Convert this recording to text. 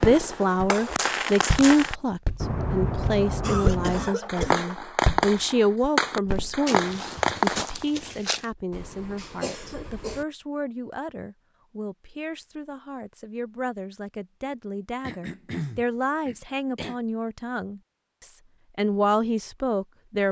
This flower the king plucked and placed in Eliza's bosom. When she awoke from her swoon, with peace and happiness in her heart. The first word you utter will pierce through the hearts of your brothers like a deadly dagger. Their lives hang upon your tongue." And while he spoke, there